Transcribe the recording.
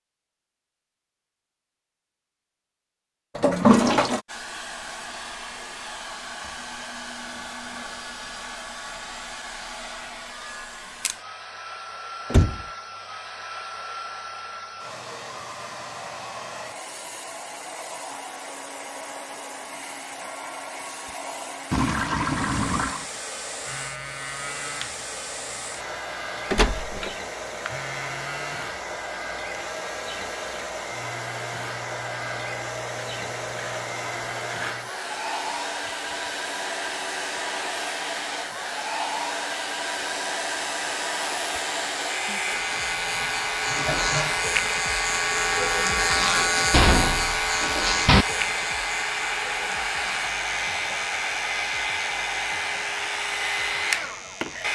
(no speech)